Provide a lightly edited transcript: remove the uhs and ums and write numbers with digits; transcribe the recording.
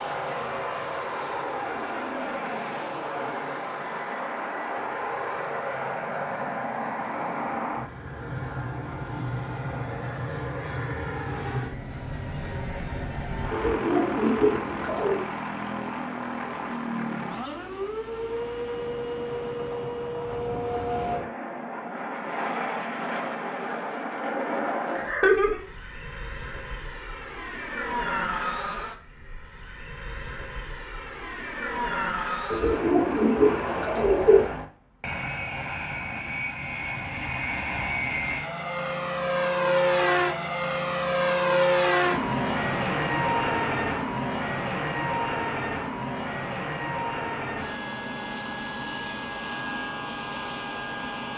(no speech)